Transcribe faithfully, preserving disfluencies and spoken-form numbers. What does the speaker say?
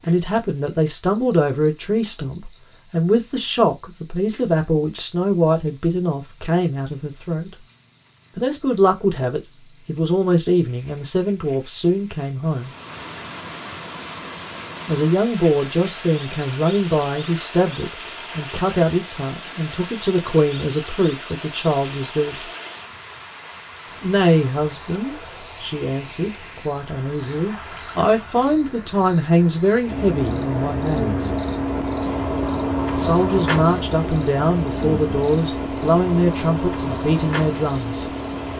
and it happened that they stumbled over a tree stump, and with the shock the piece of apple which Snow White had bitten off came out of her throat. But as good luck would have it, it was almost evening, and the seven dwarfs soon came home. As a young boar just then came running by, he stabbed it, and cut out its heart, and took it to the queen as a proof that the child was dead. "Nay, husband," she answered, quite uneasily, "I find the time hangs very heavy on my hands." Soldiers marched up and down before the doors, blowing their trumpets and beating their drums.